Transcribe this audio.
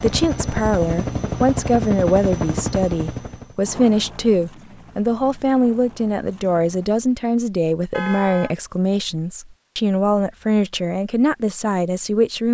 The chintz parlor, once Governor Weatherby's study, was finished too, and the whole family looked in at the doors a dozen times a day with admiring exclamations. She and walnut furniture, and could not decide as to which room